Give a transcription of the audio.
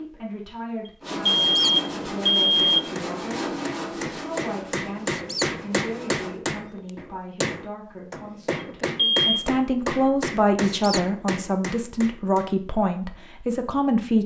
and retired pilots were Robert, a tall-white gangster, invariably accompanied by his darker consort, and standing close by each other on some distant rocky point is a common feature